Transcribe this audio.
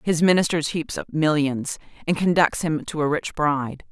His ministers heaps up millions and conducts him to a rich bride.